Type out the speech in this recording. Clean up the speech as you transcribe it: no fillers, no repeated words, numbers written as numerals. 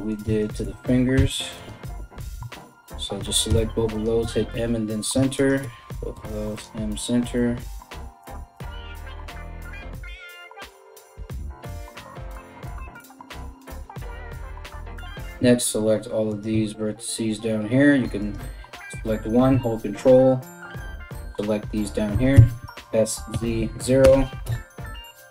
we did to the fingers. So just select both of those, hit M and then center. Both of those, M, center. Next, select all of these vertices down here. You can select one, hold Control, select these down here, SZ0,